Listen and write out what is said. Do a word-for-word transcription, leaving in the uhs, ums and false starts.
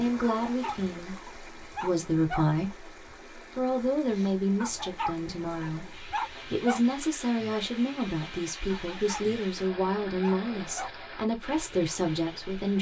"I am glad we came," was the reply, "for although there may be mischief done tomorrow, it was necessary I should know about these people whose leaders are wild and lawless, and oppress their subjects with injustice.